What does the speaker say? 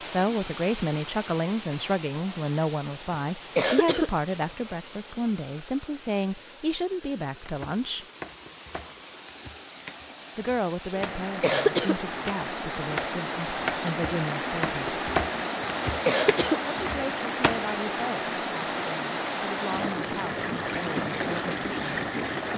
So, with a great many chucklings and shruggings when no one was by, he had departed after breakfast one day, simply saying he shouldn't be back to lunch. The girl with the red parasol seemed to gasp at the word "good," and Virginia spoke up. "What does Rachel say about herself?" asked Jane, who was lying on the couch in the